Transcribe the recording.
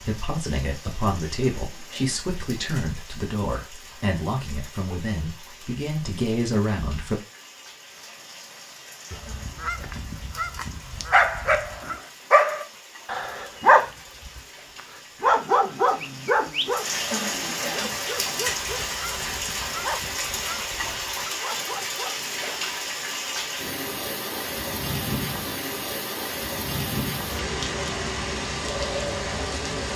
Depositing it upon the table, she swiftly turned to the door, and locking it from within, began to gaze around for...